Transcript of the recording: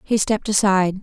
He stepped aside.